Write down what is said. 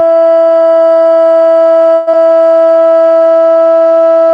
(no speech)